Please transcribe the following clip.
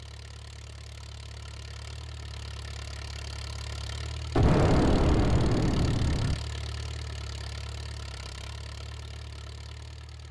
(no speech)